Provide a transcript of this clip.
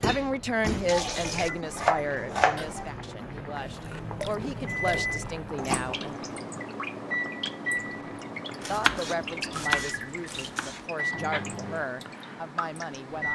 Having returned his antagonist's fire in this fashion, he blushed. Or he could blush distinctly now, and thought the reference to Midas' ruse was, of course, jargon to her, of my money when